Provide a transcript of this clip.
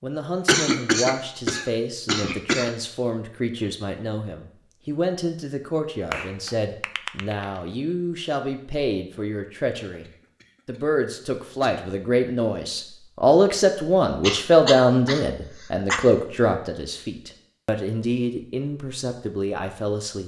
When the huntsman had washed his face so that the transformed creatures might know him, he went into the courtyard and said, "Now you shall be paid for your treachery." The birds took flight with a great noise, all except one, which fell down dead, and the cloak dropped at his feet. But indeed, imperceptibly I fell asleep.